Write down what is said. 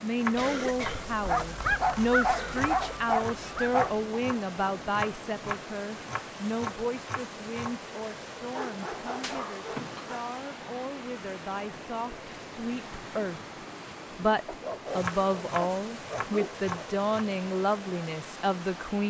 May no wolf howl, no screech owl stir a wing about thy sepulchre, no boisterous winds or storms come hither to starve or wither thy soft, sweet earth. But, above all, with the dawning loveliness of the Queen